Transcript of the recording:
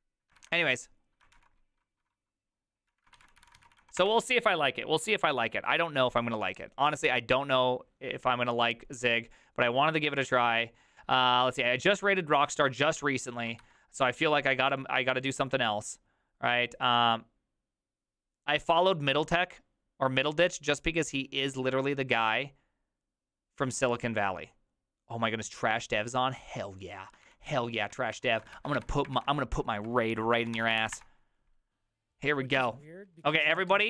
Anyways. So we'll see if I like it. We'll see if I like it. I don't know if I'm going to like it. Honestly, I don't know if I'm going to like Zig, but I wanted to give it a try. Let's see. I just rated Rockstar just recently, so I feel like I gotta do something else, right? I followed Middletech or Middleditch just because he is literally the guy from Silicon Valley. Oh my goodness, Trash Dev's on. Hell yeah, Trash Dev. I'm gonna put my raid right in your ass. Here we go. Okay, everybody.